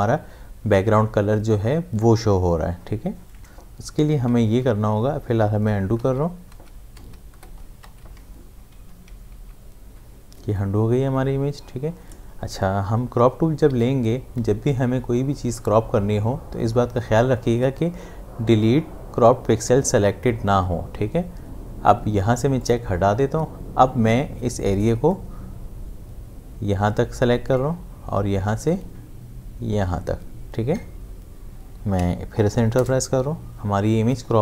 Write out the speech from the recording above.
हमारा background colour जो है वो शो हो रहा है। ठीक है, इसके लिए हमें ये करना होगा, फिलहाल मैं अंडू कर रहा हूँ, ये अंडू हो गई है हमारी इमेज। ठीक है, अच्छा, हम क्रॉप टूल जब लेंगे, जब भी हमें कोई भी चीज़ क्रॉप करनी हो तो इस बात का ख्याल रखिएगा कि डिलीट क्रॉप पिक्सल सेलेक्टेड ना हो। ठीक है, अब यहाँ से मैं चेक हटा देता हूँ। अब मैं इस एरिया को यहाँ तक सेलेक्ट कर रहा हूँ और यहाँ से यहाँ तक। ठीक है, मैं फिर से एंटर प्रेस कर रहा हूँ, हमारी इमेज क्रॉप